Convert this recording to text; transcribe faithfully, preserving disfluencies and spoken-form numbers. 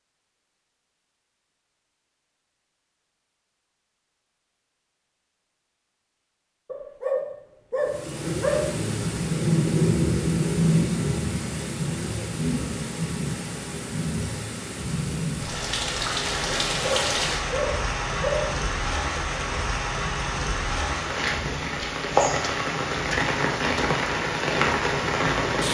(no speech)